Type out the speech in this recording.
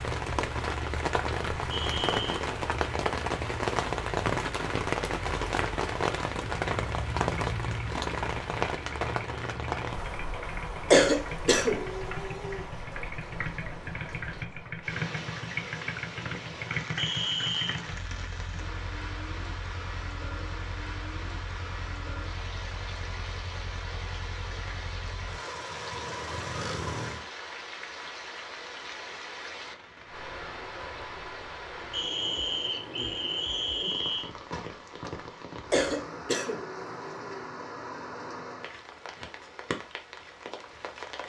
(no speech)